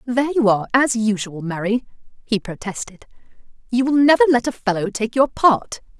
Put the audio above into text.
"There you are, as usual, Mary," he protested. "You will never let a fellow take your part.